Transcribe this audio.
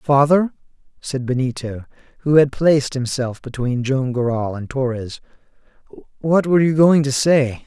"Father," said Benito, who had placed himself between Joam Garral and Torres, "what were you going to say?"